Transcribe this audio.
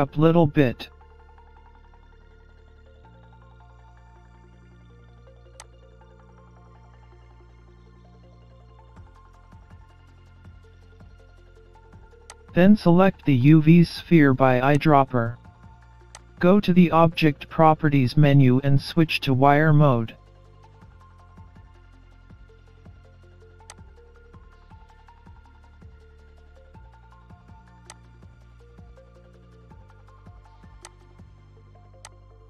Up little bit. Then select the UV sphere by eyedropper. Go to the Object Properties menu and switch to Wire mode.